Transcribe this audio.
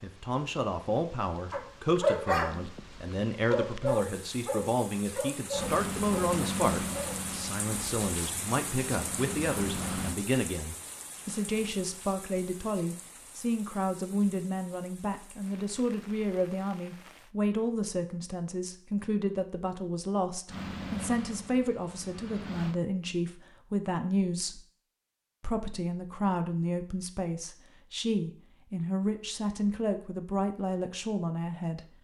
If Tom shut off all power, coasted for a moment, and then ere the propeller had ceased revolving, if he could start the motor on the spark, silent cylinders might pick up with the others and begin again. The sagacious Barclay de Tolly, seeing crowds of wounded men running back and the disordered rear of the army, weighed all the circumstances, concluded that the battle was lost, and sent his favourite officer to the commander-in-chief with that news. Property and the crowd in the open space, she, in her rich satin cloak with a bright lilac shawl on her head,